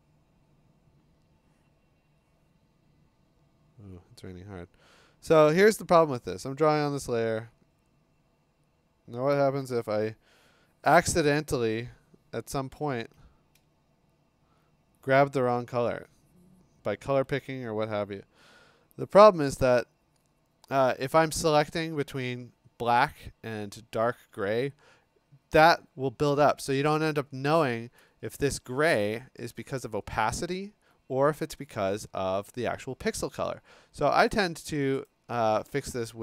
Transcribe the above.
Oh, it's raining hard. So here's the problem with this. I'm drawing on this layer. Now what happens if I accidentally, at some point, grab the wrong color by color picking or what have you? The problem is that if I'm selecting between black and dark gray, that will build up. So you don't end up knowing if this gray is because of opacity or if it's because of the actual pixel color. So I tend to fix this